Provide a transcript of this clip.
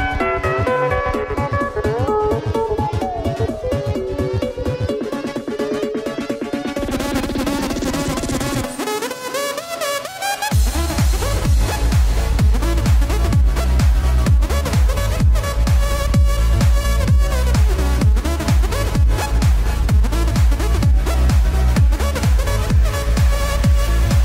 (no speech)